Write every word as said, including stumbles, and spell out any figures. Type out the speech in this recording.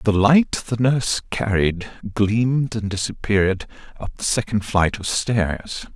The light the nurse carried gleamed and disappeared up the second flight of stairs.